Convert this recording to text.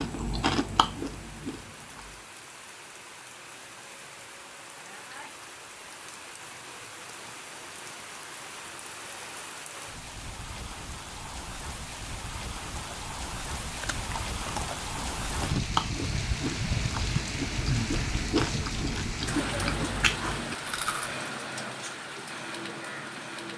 (no speech)